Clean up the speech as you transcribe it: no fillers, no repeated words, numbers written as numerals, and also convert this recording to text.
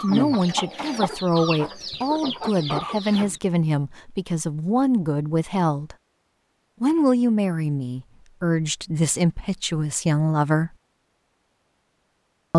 No one should ever throw away all good that heaven has given him because of one good withheld. "When will you marry me?" urged this impetuous young lover.